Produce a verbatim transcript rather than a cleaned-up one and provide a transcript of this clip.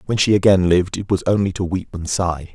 When she again lived, it was only to weep and sigh.